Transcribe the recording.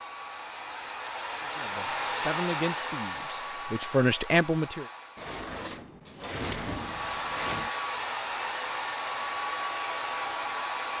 7 Against Thieves, which furnished ample material.